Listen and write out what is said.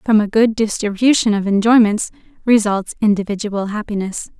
from a good distribution of enjoyments results individual happiness.